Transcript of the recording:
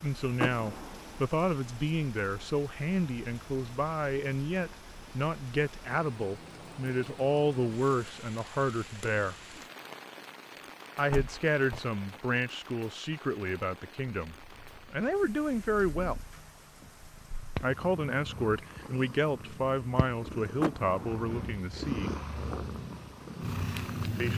And so now, the thought of its being there, so handy and close by, and yet not get-atable, made it all the worse and the harder to bear. I had scattered some branch schools secretly about the kingdom, and they were doing very well. I called an escort, and we galloped 5 miles to a hilltop overlooking the sea.